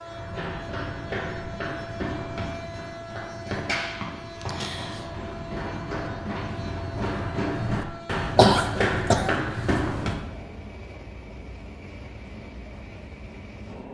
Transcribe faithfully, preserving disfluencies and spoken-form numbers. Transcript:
(no speech)